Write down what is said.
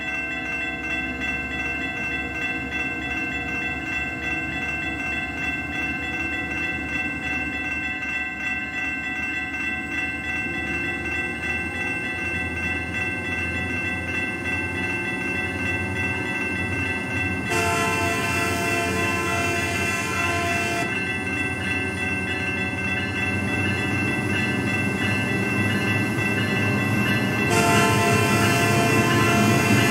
(no speech)